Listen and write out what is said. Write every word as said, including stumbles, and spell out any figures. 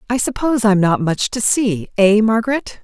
I suppose I'm not much to see, eh, Margaret?